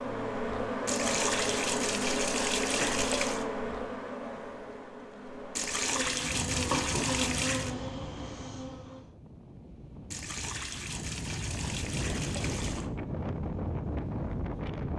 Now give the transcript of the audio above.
(no speech)